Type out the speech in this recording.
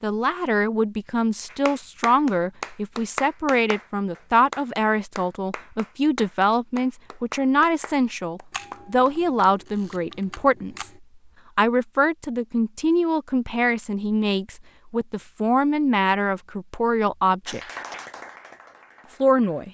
The latter would become still stronger if we separated from the thought of Aristotle a few developments which are not essential, though he allowed them great importance. I refer to the continual comparison he makes with the form and matter of corporeal objects. Flournoy.